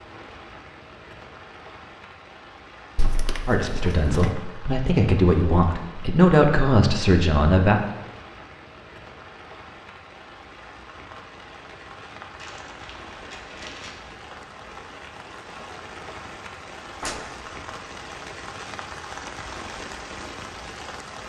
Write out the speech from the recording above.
Pardon, Mr. Denzel, but I think I can do what you want. It no doubt caused Sir John a